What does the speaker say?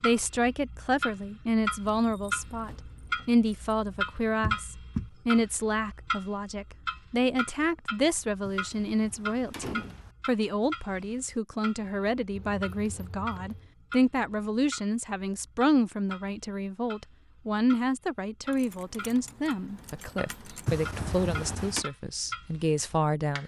They strike it cleverly in its vulnerable spot, in default of a cuirass, in its lack of logic. They attacked this revolution in its royalty. For the old parties who clung to heredity by the grace of God, think that revolutions having sprung from the right to revolt, one has the right to revolt against them. A cliff where they could float on the still surface and gaze far down